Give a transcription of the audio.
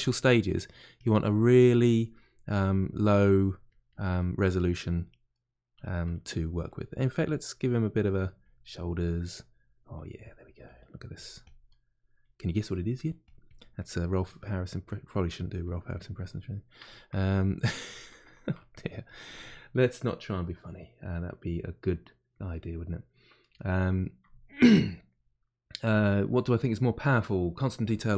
initial stages, you want a really low resolution to work with. In fact, let's give him a bit of a shoulders. Oh yeah, there we go. Look at this. Can you guess what it is yet? That's Rolf Harris. Probably shouldn't do Rolf Harris impressions. Oh dear. Let's not try and be funny. That'd be a good idea, wouldn't it? What do I think is more powerful? Constant detail